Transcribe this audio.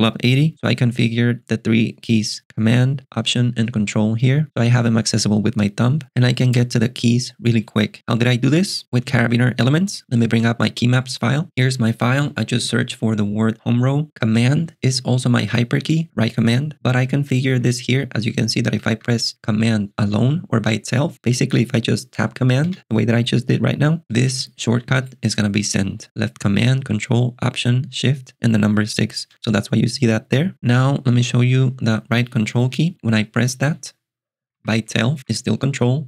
club 80. So I configured the 3 keys Command, Option, and Control here. So I have them accessible with my thumb and I can get to the keys really quick. How did I do this? With Karabiner Elements. Let me bring up my key maps file. Here's my file. I just search for the word home row. Command is also my hyperkey, right command, but I configure this here. As you can see that if I press Command alone or by itself, basically if I just tap Command, the way that I just did right now, this shortcut is going to be sent. Left Command, Control, Option, Shift, and the number 6. So that's why you see that there. Now let me show you the right control key. When I press that, by itself is still Control,